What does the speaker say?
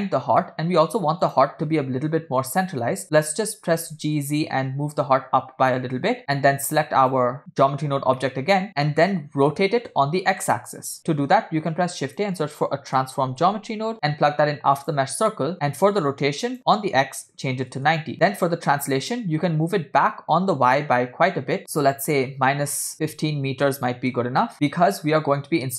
the hot, and we also want the hot to be a little bit more centralized. Let's just press GZ and move the hot up by a little bit, and then select our geometry node object again, and then rotate it on the x-axis. To do that, you can press Shift A and search for a transform geometry node and plug that in after the mesh circle, and for the rotation on the x, change it to 90. Then for the translation, you can move it back on the y by quite a bit. So let's say -15 meters might be good enough, because we are going to be